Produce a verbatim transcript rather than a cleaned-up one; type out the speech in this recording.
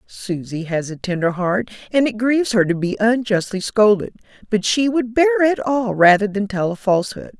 Susie has a tender heart, and it grieves her to be unjustly scolded, but she would bear it all rather than tell a falsehood.